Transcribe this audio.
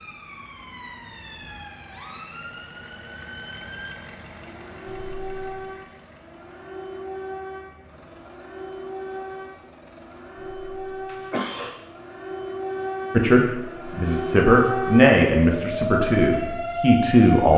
Richard, Mrs. Cibber, nay, and Mr. Cibber too. He too, all